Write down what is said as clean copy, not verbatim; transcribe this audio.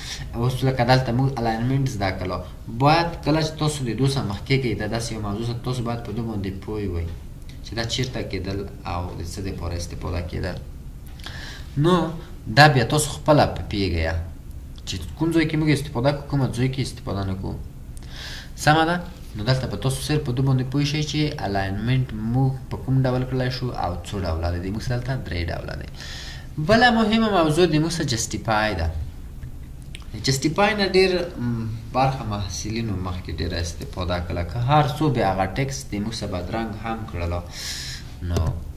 اوس لکه دلته موږ الاینمنټ زده کړو باید کله چې تاسو د دوی سره مخ کېږئ د داسې یو موضوع سره تاسو باید په دوی باندې پوه وئ چې دا چېرته کېدل او د څه دپاره استفاده کېدل نو دا بیا تاسو خپله پوهېږئ چې کوم ځای کې موږ استفاده کړو کومه ځای کې استفاده نه کړو سمه ده نو دلته به تاسو صرف په دوی باندې پوه شئ چې الاینمنټ موږ په کوم ډول کړلی شو او څو ډوله دی موږ دلته 3 ډوله دی بله مهمه موضوع د موږ سره جسټیفای ده جسټیفای نه ډېر برخه محصلینو مخکې ډېره استفاده کړله که هر څو بیا هغه ټکسټ د موږ سره بدرنګ هم کړله نو